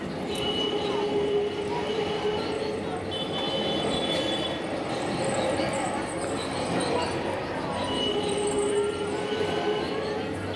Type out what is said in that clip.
(no speech)